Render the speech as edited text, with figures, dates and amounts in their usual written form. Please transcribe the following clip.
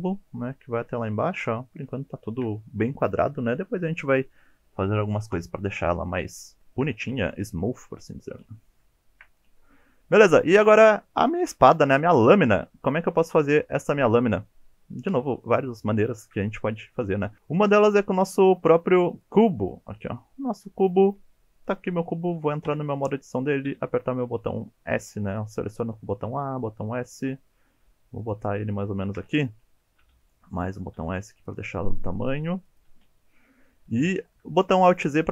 né, que vai até lá embaixo, ó. Por enquanto tá tudo bem quadrado, né? Depois a gente vai fazer algumas coisas para deixar ela mais bonitinha, smooth, por assim dizer. Beleza, e agora a minha espada, né, a minha lâmina. Como é que eu posso fazer essa minha lâmina? De novo, várias maneiras que a gente pode fazer, né? Uma delas é com o nosso próprio cubo. Aqui, ó. Nosso cubo. Tá aqui meu cubo. Vou entrar no meu modo edição dele. Apertar meu botão S, né? Eu seleciono o botão A, botão S. Vou botar ele mais ou menos aqui. Mais um botão S aqui para deixá-lo do tamanho. E o botão Alt Z